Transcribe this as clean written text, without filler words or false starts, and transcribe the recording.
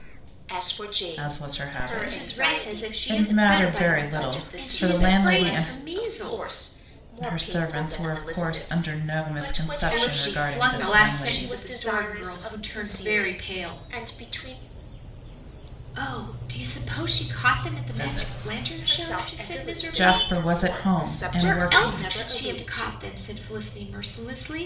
As for Jane, as was her habit, it mattered very little, for the landlady and her servants were, of course, under no misconception regarding this landlady. She was desirous of turned very pale. And between... Oh, do you suppose she caught them at the magic lantern show? She said miserably. Jasper was at home and working. Where else could she have caught them? Said Felicity mercilessly.